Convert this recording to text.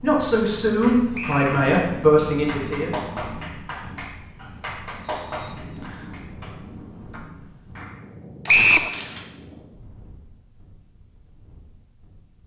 "Not so soon!" cried Maya, bursting into tears.